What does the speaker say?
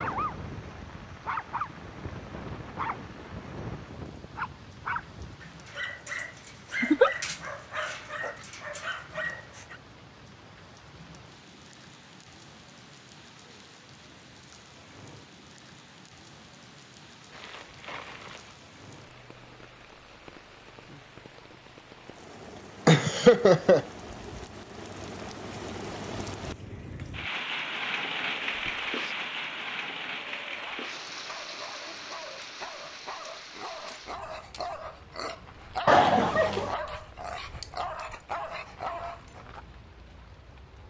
(no speech)